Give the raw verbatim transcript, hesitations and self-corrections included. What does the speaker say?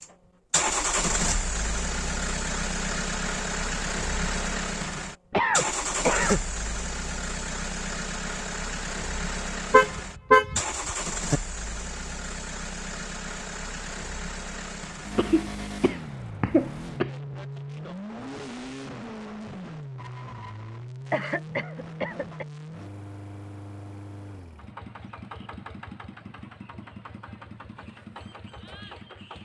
(no speech)